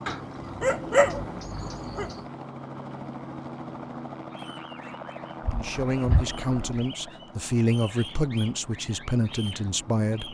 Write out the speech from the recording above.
Showing on his countenance the feeling of repugnance which his penitent inspired.